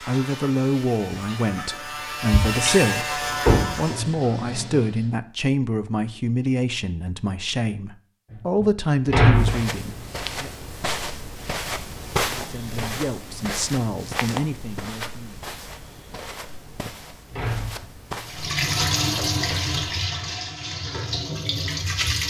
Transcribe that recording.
Over the low wall I went, over the sill. Once more I stood in that chamber of my humiliation and my shame. All the time that he was reading, resembling yelps and snarls than anything more human.